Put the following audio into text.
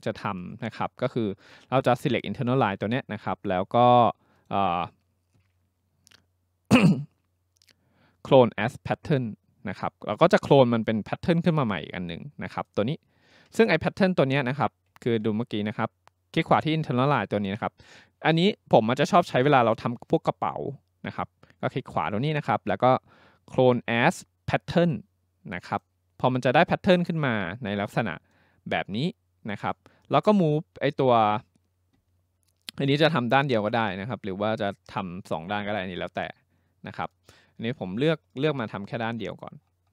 จะทำนะครับก็คือเราจะ select internal line ตัวนี้นะครับแล้วก็clone as pattern นะครับเราก็จะโคลนมันเป็น pattern ขึ้นมาใหม่อีกอันหนึ่งนะครับตัวนี้ซึ่งไอ้ pattern ตัวนี้นะครับคือดูเมื่อกี้นะครับคลิกขวาที่ internal line ตัวนี้นะครับอันนี้ผมมันจะชอบใช้เวลาเราทำพวกกระเป๋านะครับก็คลิกขวาตรงนี้นะครับแล้วก็ clone as pattern นะครับพอมันจะได้ pattern ขึ้นมาในลักษณะแบบนี้นะครับแล้วก็ move ไอตัวอันนี้จะทำด้านเดียวก็ได้นะครับหรือว่าจะทำ2ด้านก็ได้นี่แล้วแต่นะครับอันนี้ผมเลือกมาทำแค่ด้านเดียวก่อน